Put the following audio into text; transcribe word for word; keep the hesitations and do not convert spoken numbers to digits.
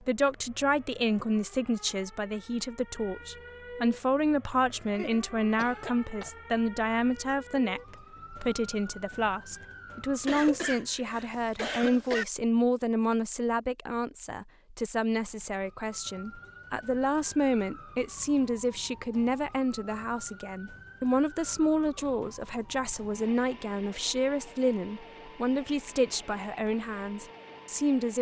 The doctor dried the ink on the signatures by the heat of the torch, unfolding the parchment into a narrow compass than the diameter of the neck, put it into the flask. It was long since she had heard her own voice in more than a monosyllabic answer to some necessary question. At the last moment, it seemed as if she could never enter the house again. In one of the smaller drawers of her dresser was a nightgown of sheerest linen, wonderfully stitched by her own hands. It seemed as if